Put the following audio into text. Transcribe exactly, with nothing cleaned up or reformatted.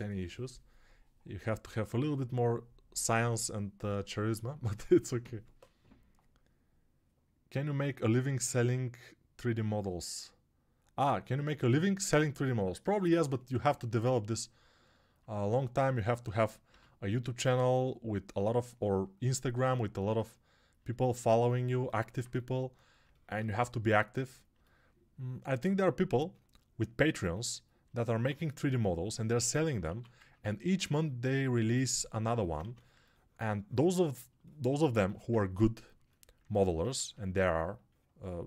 any issues. You have to have a little bit more science and uh, charisma, but it's okay. Can you make a living selling three D models? Ah, can you make a living selling three D models? Probably yes, but you have to develop this a long time. You have to have a YouTube channel with a lot of, or Instagram with a lot of people following you, active people, and you have to be active. Mm, I think there are people with Patreons that are making three D models and they're selling them, and each month they release another one. And those of those of them who are good modelers, and there are uh,